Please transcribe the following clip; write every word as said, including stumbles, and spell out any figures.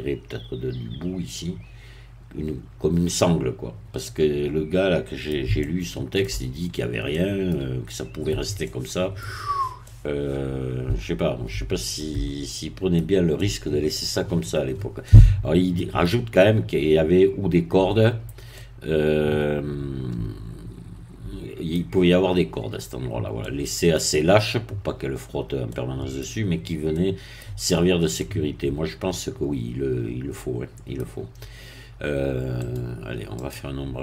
peut-être de, du bout ici, une, comme une sangle, quoi. Parce que le gars, là, que j'ai lu son texte, il dit qu'il n'y avait rien, euh, que ça pouvait rester comme ça. Euh, je sais pas, je sais pas s'ils si, si prenaient bien le risque de laisser ça comme ça à l'époque. Alors il rajoute quand même qu'il y avait ou des cordes, euh, il pouvait y avoir des cordes à cet endroit-là, voilà, laissées assez lâches pour pas qu'elle frotte en permanence dessus, mais qui venaient servir de sécurité. Moi je pense que oui, il le, il le faut, ouais, il le faut. Euh, allez, on va faire un ombrage.